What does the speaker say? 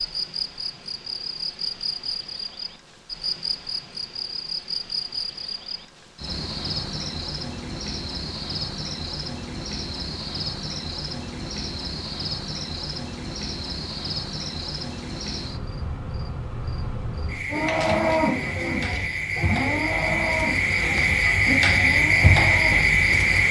(no speech)